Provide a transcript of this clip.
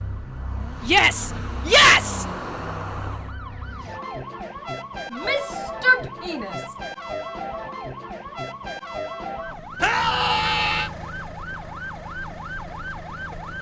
Yes! Yes! Mr. Penis!